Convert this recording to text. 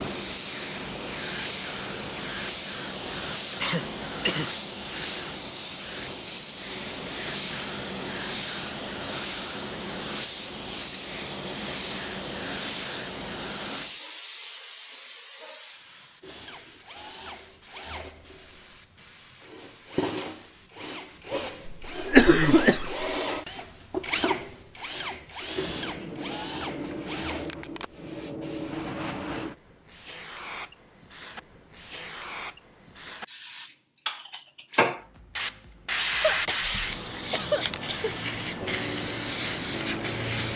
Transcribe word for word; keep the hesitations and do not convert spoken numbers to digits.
(no speech)